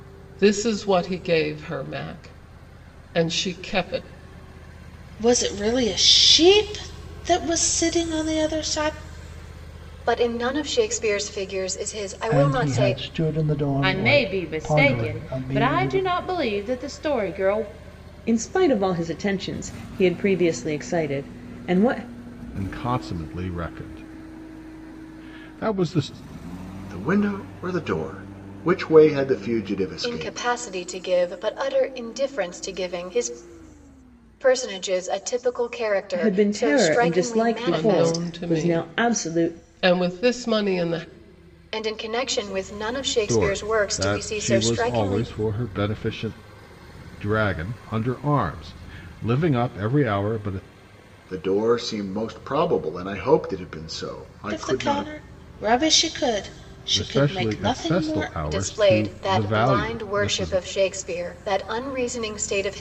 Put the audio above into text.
This is what he gave her, Mac, and she kept it. Was it really a sheep that was sitting on the other side? But in none of Shakespeare's figures is his, I will not say, stood in the dawn. I may be mistaken, but I do not believe that the story girl... In spite of all his attentions he had previously excited, and consummately reckoned. That was the window or the door? Which way had the fugitive escaped? Incapacity to give, but utter indifference to giving. His personages, a typical character, had been terror and dislike before, was now absolute. And with this money in in connection with none of Shakespeare's works do we see so strikingly... She was always for her beneficent dragon under arms, living up every hour, but... The door seemed most probable, and I hoped it had been so. If the counter rubbish she could make nothing more displayed that blind worship of Shakespeare, that unreasoning state of